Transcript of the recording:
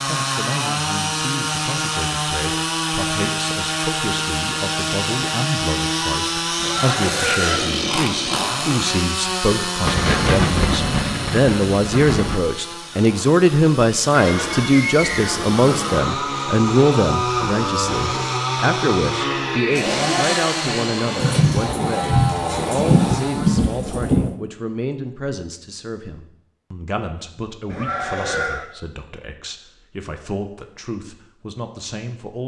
Hence the name being used to consecrated bread partakes as copiously of the body and blood of Christ, as with the charity of the priest, who receives both consecrated elements. Then the wazirs approached, and exhorted him by signs to do justice amongst them, and rule them righteously. After which, the 8 cried out to one another and went away, all save a small party which remained in presence to serve him. Gallant but a weak philosopher, said Dr. X, if I thought that truth was not the same for all